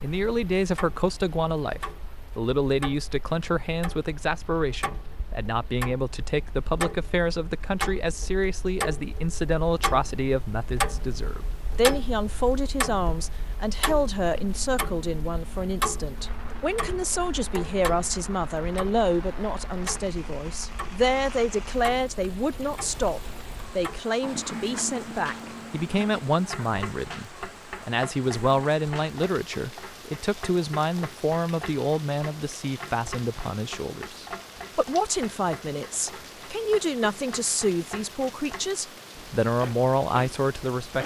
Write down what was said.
In the early days of her Costaguana life, the little lady used to clench her hands with exasperation at not being able to take the public affairs of the country as seriously as the incidental atrocity of methods deserved. Then he unfolded his arms and held her encircled in one for an instant. "When can the soldiers be here?" asked his mother in a low but not unsteady voice. There they declared they would not stop. They claimed to be sent back. He became at once mind-ridden, and as he was well read in light literature, it took to his mind the form of the old man of the sea fastened upon his shoulders. "But what in 5 minutes? Can you do nothing to soothe these poor creatures?" Then a moral eyesore to the respect